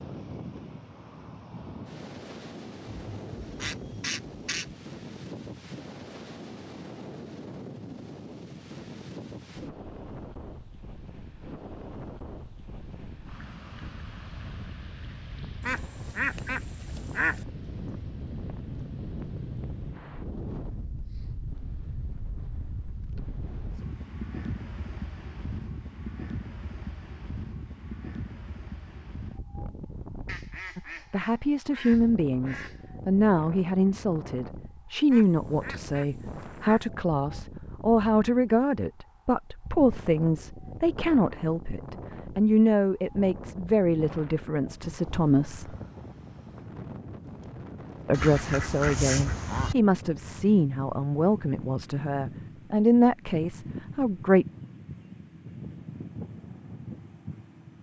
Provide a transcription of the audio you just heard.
The happiest of human beings, and now he had insulted. She knew not what to say, how to class, or how to regard it. But, poor things, they cannot help it, and you know it makes very little difference to Sir Thomas. Address her so again. He must have seen how unwelcome it was to her, and in that case, how great